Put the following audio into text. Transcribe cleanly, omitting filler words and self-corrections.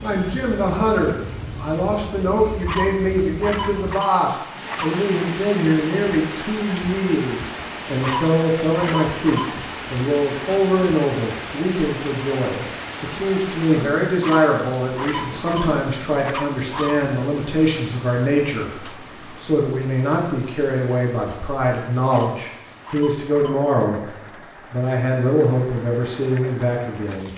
I'm Jim the Hunter. I lost the note you gave me to give to the boss. It hasn't been here nearly 2 years. And the fellow fell at my feet and rolled over and over, weeping for joy. It seems to me very desirable that we should sometimes try to understand the limitations of our nature, so that we may not be carried away by the pride of knowledge. He was to go tomorrow, but I had little hope of ever seeing him back again.